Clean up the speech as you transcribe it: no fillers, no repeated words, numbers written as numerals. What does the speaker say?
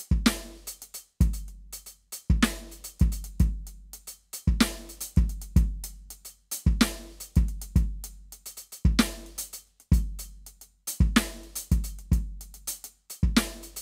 (no speech)